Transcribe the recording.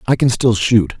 I can still shoot.